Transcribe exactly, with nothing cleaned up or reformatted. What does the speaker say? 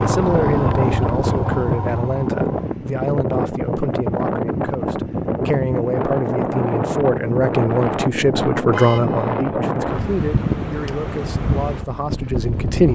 A similar inundation also occurred at Atalanta, the island off the Opuntian Locrian coast, carrying away part of the Athenian fort and wrecking one of two ships which were drawn up on the beach. Once concluded, Eurylochus lodged the hostages in Kytinia,